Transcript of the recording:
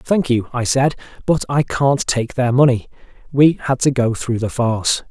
"Thank you," I said, "but I can't take their money." We had to go through the farce.